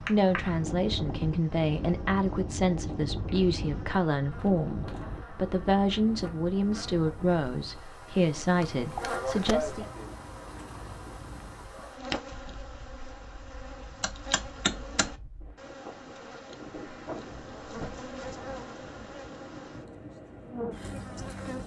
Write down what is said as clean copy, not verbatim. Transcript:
No translation can convey an adequate sense of this beauty of color and form, but the versions of William Stewart Rose, here cited, suggest the